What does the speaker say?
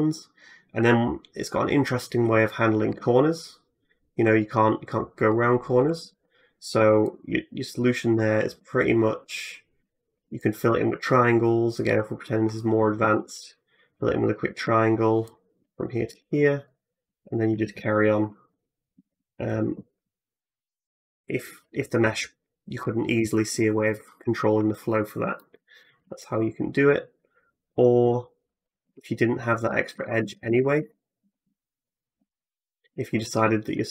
And then it's got an interesting way of handling corners. You know, you can't go around corners. So your solution there is pretty much, you can fill it in with triangles. Again, if we pretend this is more advanced, fill it in with a quick triangle from here to here, and then you just carry on. If the mesh, you couldn't easily see a way of controlling the flow for that, that's how you can do it. Or if you didn't have that extra edge anyway, if you decided that your